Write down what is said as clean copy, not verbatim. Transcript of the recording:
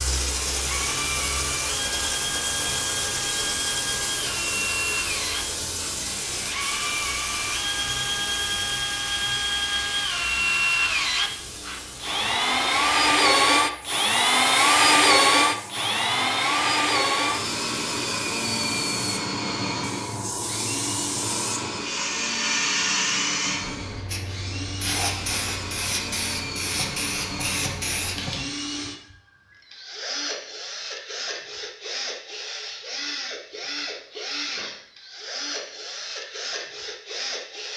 (no speech)